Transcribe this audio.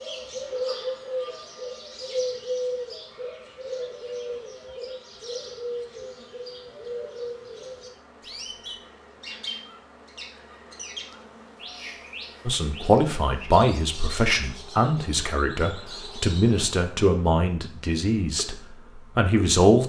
A person qualified by his profession and his character to minister to a mind diseased, and he resolved